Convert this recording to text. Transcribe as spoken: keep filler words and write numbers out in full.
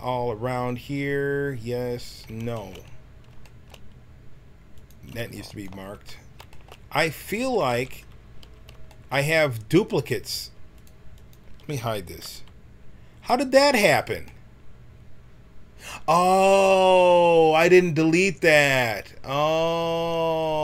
all around here. Yes, no. That needs to be marked. I feel like I have duplicates. Let me hide this. How did that happen? Oh, I didn't delete that. Oh.